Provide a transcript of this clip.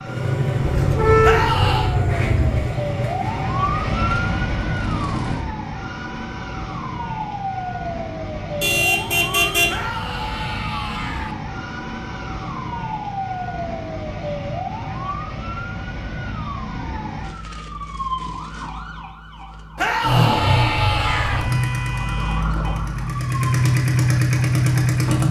(no speech)